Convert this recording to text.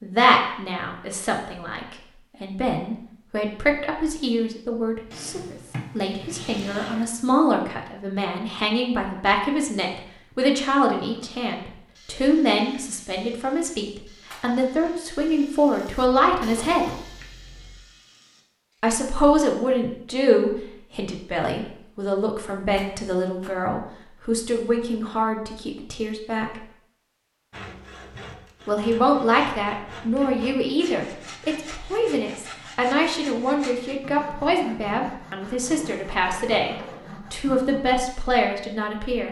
That now is something like. And Ben, who had pricked up his ears at the word Circe, laid his finger on a smaller cut of a man hanging by the back of his neck with a child in each hand, 2 men suspended from his feet, and the third swinging forward to alight on his head. I suppose it wouldn't do, hinted Billy, with a look from Ben to the little girl, who stood winking hard to keep the tears back. Well, he won't like that, nor you either. It's poisonous, and I shouldn't wonder if you'd got poisoned, Bev. And with his sister to pass the day. 2 of the best players did not appear.